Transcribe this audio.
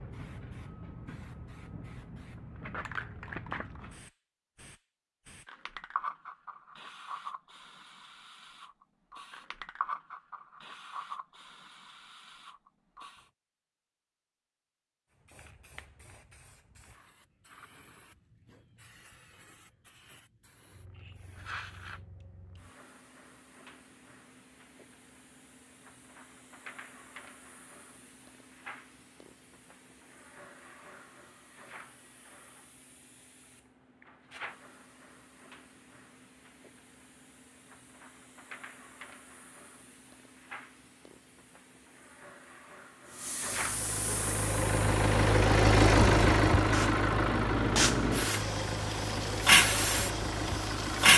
(no speech)